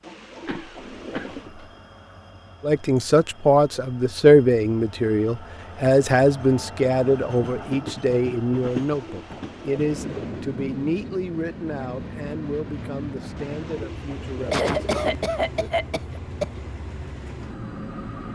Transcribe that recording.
Collecting such parts of the surveying material as has been scattered over each day in your notebook. It is to be neatly written out and will become the standard of future reference.